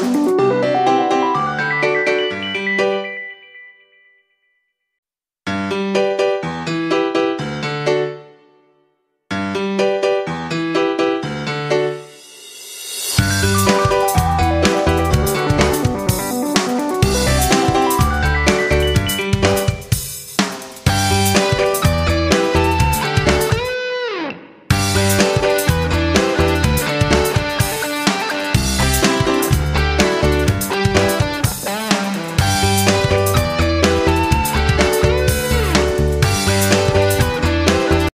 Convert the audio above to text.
(no speech)